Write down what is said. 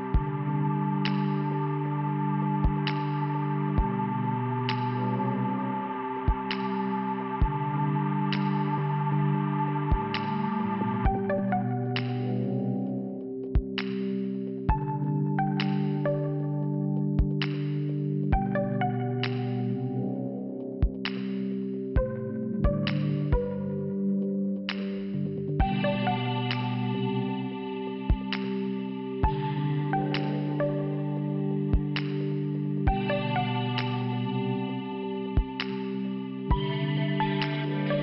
(no speech)